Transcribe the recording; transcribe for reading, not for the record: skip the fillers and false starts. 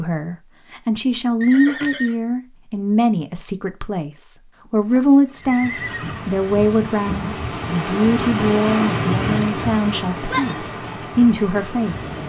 her, and she shall lean her ear in many a secret place, where rivulets dance their wayward round, and beauty born of murmuring sound shall pass into her face.